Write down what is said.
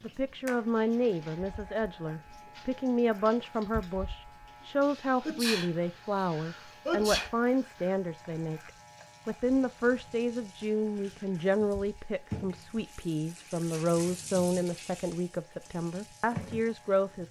The picture of my neighbor, Mrs. Edgeler, picking me a bunch from her bush, shows how freely they flower and what fine standards they make. Within the first days of June, we can generally pick some sweet peas from the rows sown in the second week of September. Last year's growth is